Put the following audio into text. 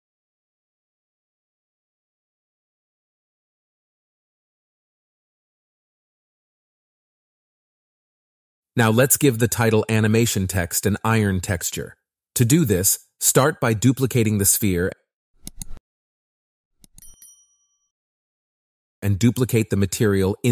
Now let's give the title animation text an iron texture. To do this, start by duplicating the sphere and duplicate the material